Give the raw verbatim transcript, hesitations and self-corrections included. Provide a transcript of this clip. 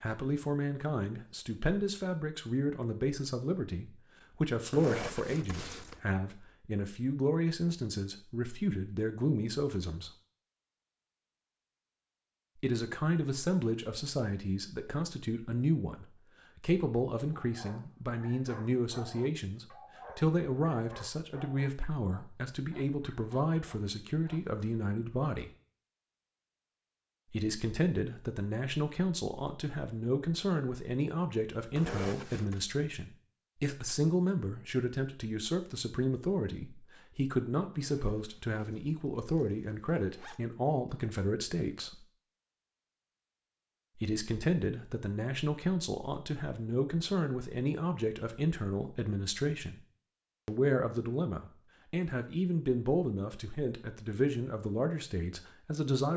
Happily for mankind, stupendous fabrics reared on the basis of liberty, which have flourished for ages, have, in a few glorious instances, refuted their gloomy sophisms. It is a kind of assemblage of societies that constitute a new one, capable of increasing, by means of new associations, till they arrive to such a degree of power as to be able to provide for the security of the united body. It is contended that the National Council ought to have no concern with any object of internal administration. If a single member should attempt to usurp the supreme authority, he could not be supposed to have an equal authority and credit in all the Confederate States. It is contended that the National Council ought to have no concern with any object of internal administration. Aware of the dilemma, and have even been bold enough to hint at the division of the larger States as a desirable